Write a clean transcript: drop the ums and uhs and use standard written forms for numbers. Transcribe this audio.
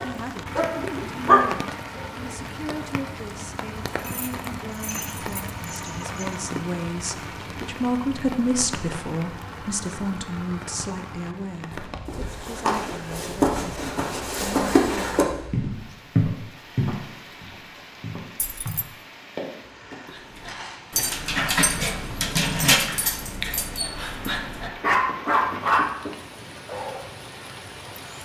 Ways which Margaret had missed before. Mr. Thornton moved slightly aware, lifted his eyebrows a little.